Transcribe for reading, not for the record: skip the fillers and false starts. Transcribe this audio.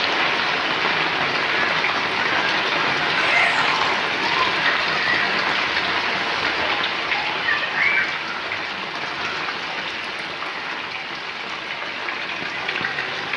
(no speech)